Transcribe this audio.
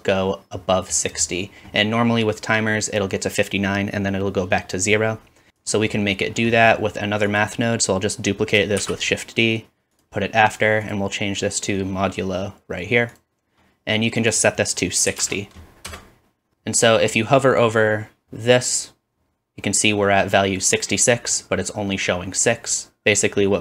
go above 60. And normally with timers, it'll get to 59 and then it'll go back to 0. So we can make it do that with another math node. So I'll just duplicate this with Shift D, put it after, and we'll change this to modulo right here. And you can just set this to 60. And so if you hover over this, you can see we're at value 66, but it's only showing 6. Basically what